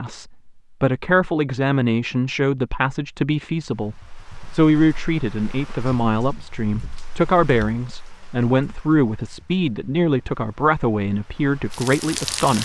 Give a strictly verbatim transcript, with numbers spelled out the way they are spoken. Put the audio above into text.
pass, but a careful examination showed the passage to be feasible, so we retreated an eighth of a mile upstream, took our bearings, and went through with a speed that nearly took our breath away and appeared to greatly astonish